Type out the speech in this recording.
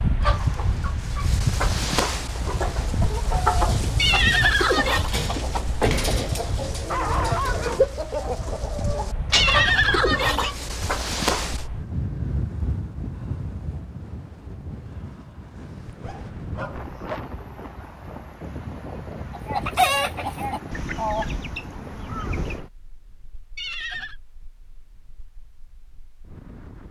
(no speech)